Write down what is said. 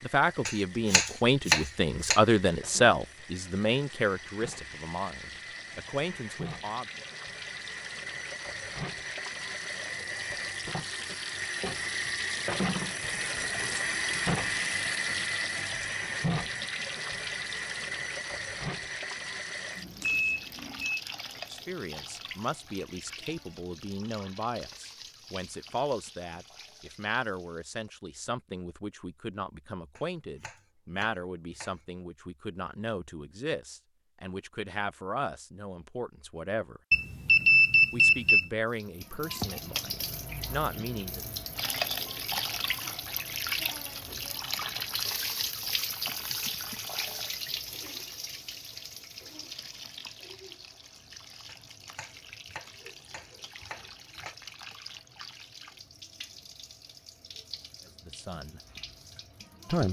The faculty of being acquainted with things other than itself is the main characteristic of a mind. Acquaintance with objects. Experience must be at least capable of being known by us, whence it follows that, if matter were essentially something with which we could not become acquainted, matter would be something which we could not know to exist, and which could have for us no importance whatever. We speak of bearing a person in mind, not meaning to sun.